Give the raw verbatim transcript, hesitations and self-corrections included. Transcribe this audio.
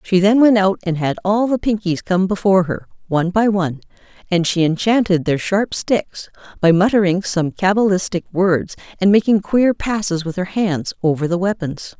She then went out and had all the Pinkies come before her, one by one, and she enchanted their sharp sticks by muttering some cabalistic words and making queer passes with her hands over the weapons.